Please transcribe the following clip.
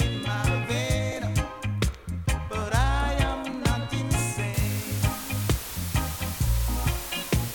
(no speech)